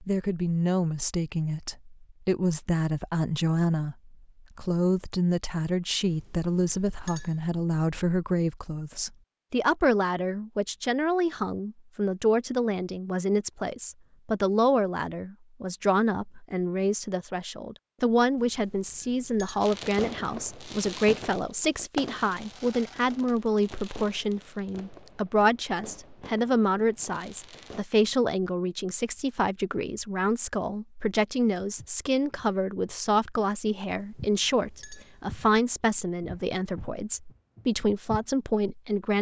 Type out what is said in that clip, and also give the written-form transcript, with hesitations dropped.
There could be no mistaking it. It was that of Aunt Joanna, clothed in the tattered sheet that Elizabeth Hockin had allowed for her grave clothes. The upper ladder, which generally hung from the door to the landing, was in its place, but the lower ladder was drawn up and raised to the threshold. The one which had been seized in the hall of Granite House was a great fellow, 6 feet high, with an admirably proportioned frame, a broad chest, head of a moderate size, a facial angle reaching 65 degrees, round skull, projecting nose, skin covered with soft glossy hair, in short, a fine specimen of the anthropoids. Between Flotsam Point and Granite